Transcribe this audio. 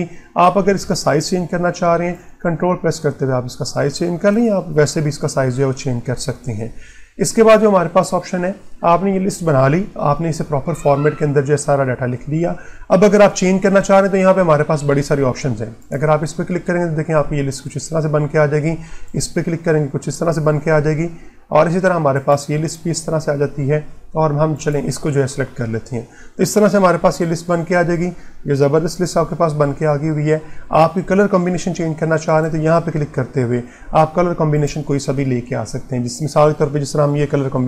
आप अगर इसका साइज़ चेंज करना चाह रहे हैं, कंट्रोल प्रेस करते हुए आप इसका साइज़ चेंज कर लें, आप वैसे भी इसका साइज़ जो है वो चेंज कर सकते हैं। इसके बाद जो हमारे पास ऑप्शन है, आपने ये लिस्ट बना ली, आपने इसे प्रॉपर फॉर्मेट के अंदर जो है सारा डाटा लिख लिया। अब अगर आप चेंज करना चाह रहे हैं तो यहाँ पे हमारे पास बड़ी सारी ऑप्शंस हैं। अगर आप इस पर क्लिक करेंगे तो देखें आपकी ये लिस्ट कुछ इस तरह से बन के आ जाएगी, इस पर क्लिक करेंगे कुछ इस तरह से बन के आ जाएगी, और इसी तरह हमारे पास ये लिस्ट भी इस तरह से आ जाती है। और हम चलें इसको जो है सेलेक्ट कर लेते हैं, तो इस तरह से हमारे पास ये लिस्ट बन के आ जाएगी। ये ज़बरदस्त लिस्ट आपके पास बन के आ गई हुई है। आपकी कलर कॉम्बिनेशन चेंज करना चाह रहे हैं तो यहाँ पे क्लिक करते हुए आप कलर कॉम्बिनेशन कोई सा भी लेके आ सकते हैं। जिस मिसाल के तौर पे जिस तरह हम ये कलर